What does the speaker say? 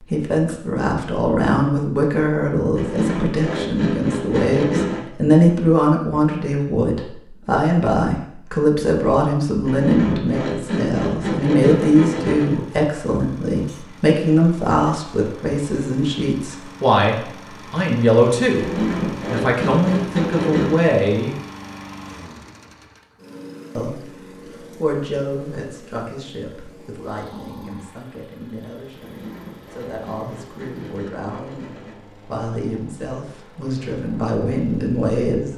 He fenced the raft all round with wicker hurdles as a protection against the waves, and then he threw on a quantity of wood. By and by, Calypso brought him some linen to make the sails, and he made these too excellently, making them fast with braces and sheets. Why, I am yellow too, and if I can only think of a way... For Jove had struck his ship with lightning and sunk it in mid-ocean, so that all his crew were drowned, while he himself was driven by wind and waves.